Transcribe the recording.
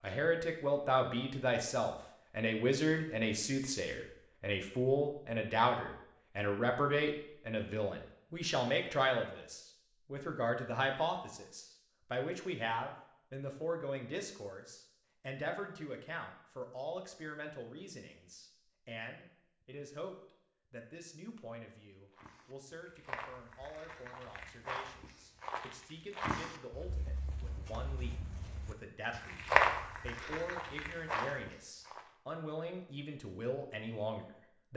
A heretic wilt thou be to thyself, and a wizard and a soothsayer, and a fool and a doubter, and a reprobate and a villain. We shall make trial of this, with regard to the hypothesis, by which we have, in the foregoing discourse, endeavored to account for all experimental reasonings, and it is hoped that this new point of view will serve to confirm all our former observations, which seeketh to get to the ultimate with one leap, with a death leap, a poor ignorant wariness, unwilling even to will any longer.